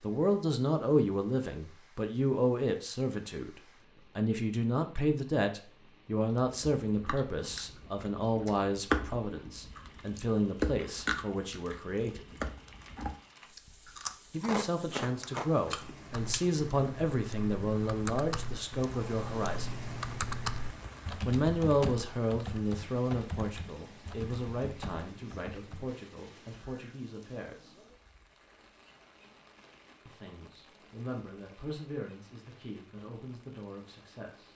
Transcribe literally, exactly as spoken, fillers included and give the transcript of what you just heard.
The world does not owe you a living, but you owe it servitude. And if you do not pay the debt, you are not serving the purpose of an all-wise Providence, and filling the place for which you were created. Give yourself a chance to grow, and seize upon everything that will enlarge the scope of your horizon. When Manuel was hurled from the throne of Portugal, it was a ripe time to write of Portugal and Portuguese affairs. Things. Remember that perseverance is the key that opens the door of success.